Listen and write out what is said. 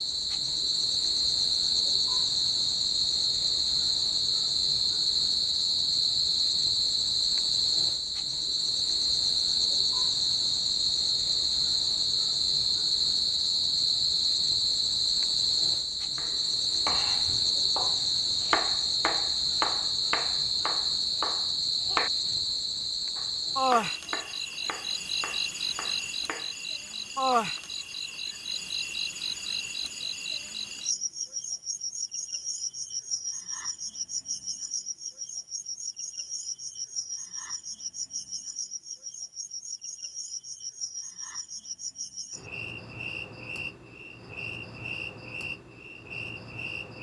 (no speech)